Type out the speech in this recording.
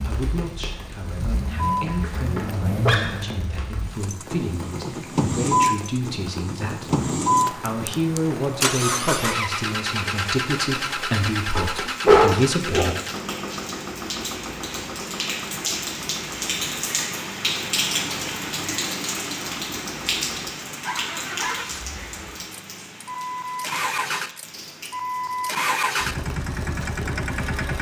I would not, however, have any friend of mine imagine that in fulfilling his obligatory duties in that line, our hero wanted a proper estimation of their dignity and import in his opinion.